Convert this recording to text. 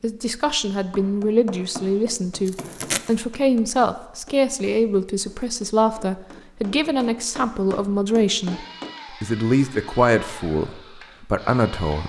The discussion had been religiously listened to, and Fouquet himself, scarcely able to suppress his laughter, had given an example of moderation. Is at least a quiet fool, but Anatole,